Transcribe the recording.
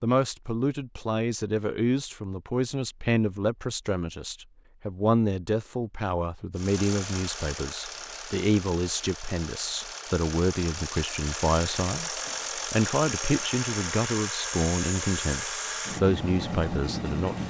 The most polluted plays that ever oozed from the poisonous pen of leprous dramatist have won their deathful power through the medium of newspapers. The evil is stupendous, that are worthy of the Christian fireside, and try to pitch into the gutter of scorn and contempt those newspapers that are not